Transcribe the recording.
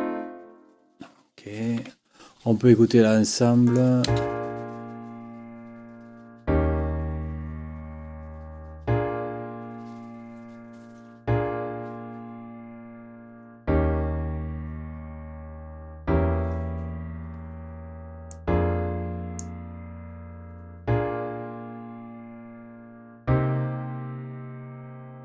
Ok. On peut écouter l'ensemble.